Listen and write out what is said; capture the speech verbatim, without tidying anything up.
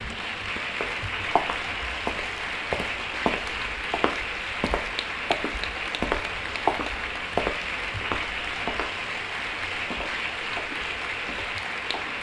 (no speech)